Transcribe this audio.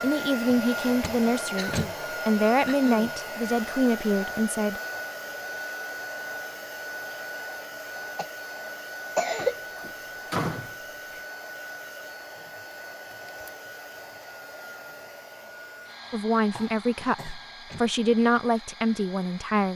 In the evening he came to the nursery, and there at midnight the dead queen appeared and said, of wine from every cup, for she did not like to empty one entirely.